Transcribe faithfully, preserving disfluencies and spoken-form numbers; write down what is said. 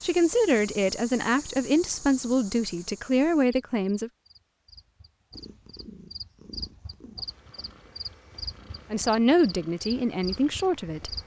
She considered it as an act of indispensable duty to clear away the claims of and saw no dignity in anything short of it.